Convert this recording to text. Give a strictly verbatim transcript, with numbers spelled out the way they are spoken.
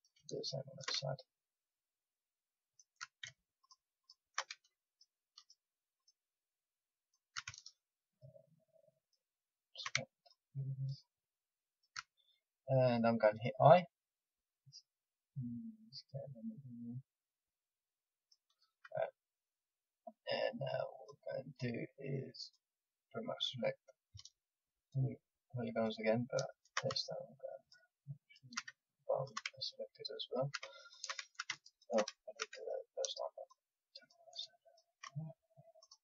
Do the same on this side. And I'm going to hit I. And now what we're going to do is pretty much select polygons again, but this time I'm going to um, select it as well. Oh, I did do that first time.